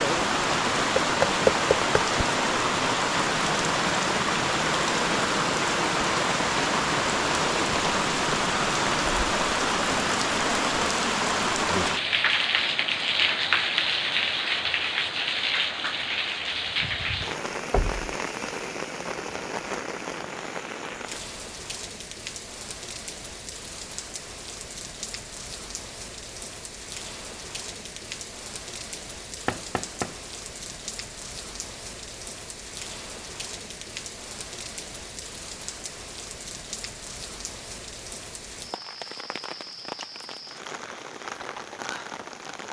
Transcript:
(no speech)